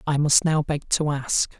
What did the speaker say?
I must now beg to ask,